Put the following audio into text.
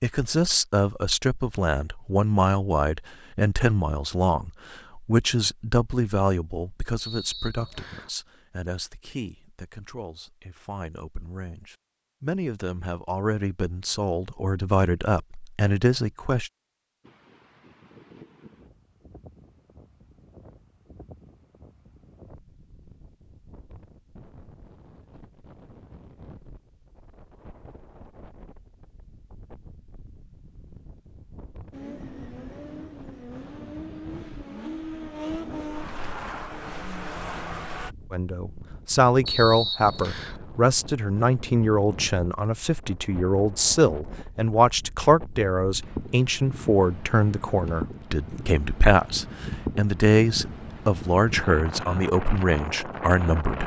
It consists of a strip of land 1 mile wide and 10 miles long, which is doubly valuable because of its productiveness and as the key that controls a fine open range. Many of them have already been sold or divided up, and it is a question window. Sally Carol Happer rested her 19-year-old chin on a 52-year-old's sill and watched Clark Darrow's ancient Ford turn the corner. It came to pass, and the days of large herds on the open range are numbered.